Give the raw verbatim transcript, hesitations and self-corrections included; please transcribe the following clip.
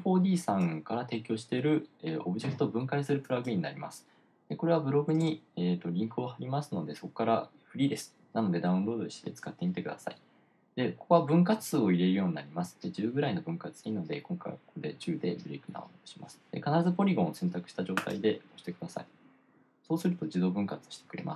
フォーディー さんから提供している、えー、オブジェクトを分解するプラグインになります。でこれはブログに、えー、とリンクを貼りますので、そこからフリーです。なのでダウンロードして使ってみてください。でここは分割数を入れるようになります。でじゅうぐらいの分割でいいので、今回はここでじゅうでブレイクダウンをします。で必ずポリゴンを選択した状態で押してください。そうすると自動分割してくれます。